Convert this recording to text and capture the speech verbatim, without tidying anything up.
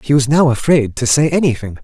He was now afraid to say anything.